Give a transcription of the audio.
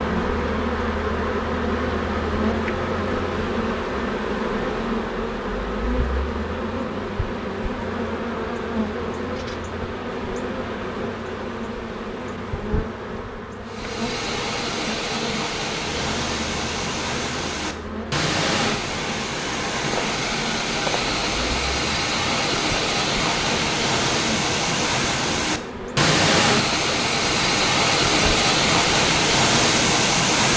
(no speech)